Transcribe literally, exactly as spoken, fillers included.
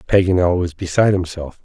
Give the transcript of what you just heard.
Paganel was beside himself.